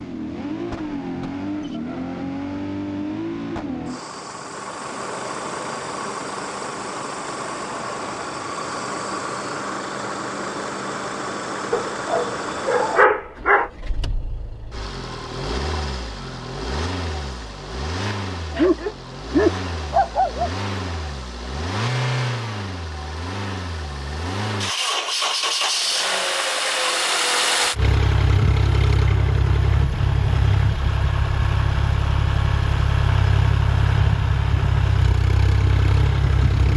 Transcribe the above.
(no speech)